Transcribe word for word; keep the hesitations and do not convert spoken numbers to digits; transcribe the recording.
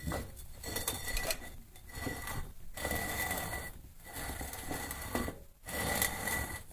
(no speech)